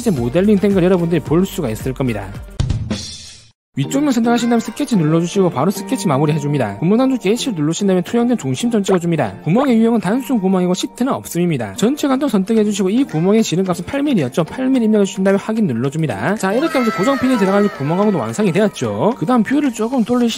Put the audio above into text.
모델링 된 걸 여러분들이 볼 수가 있을 겁니다. 위쪽면 선택하신 다음 스케치 눌러주시고 바로 스케치 마무리 해줍니다. 구멍 단축키 H를 누르신 다음에 투영된 중심점 찍어줍니다. 구멍의 유형은 단순 구멍이고 시트는 없음입니다. 전체 간도 선택해주시고 이 구멍의 지름값은 8mm였죠. 8mm 입력해주신 다음에 확인 눌러줍니다. 자, 이렇게 하면서 고정핀이 들어갈 구멍하고도 완성이 되었죠. 그 다음 뷰를 조금 돌리시